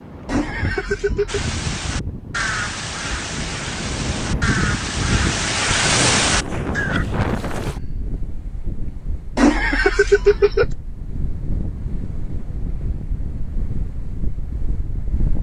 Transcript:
(no speech)